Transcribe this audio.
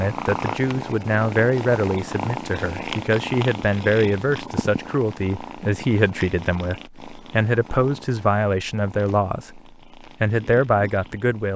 that the Jews would now very readily submit to her, because she had been very averse to such cruelty as he had treated them with, and had opposed his violation of their laws, and had thereby got the goodwill